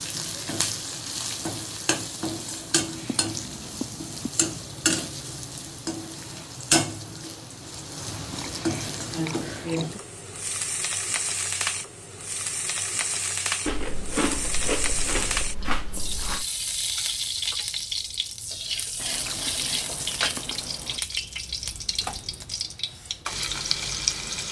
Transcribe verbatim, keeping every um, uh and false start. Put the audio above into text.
(no speech)